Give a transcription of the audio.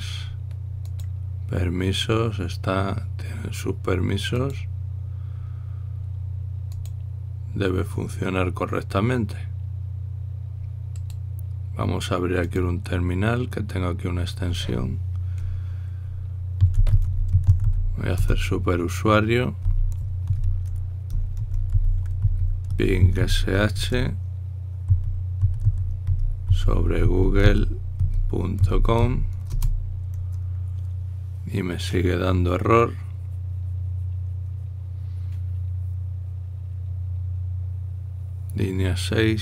Permisos, tiene sus permisos. Debe funcionar correctamente. Vamos a abrir aquí un terminal que tengo aquí una extensión. Voy a hacer superusuario. Ping sh sobre google.com y me sigue dando error. Línea 6.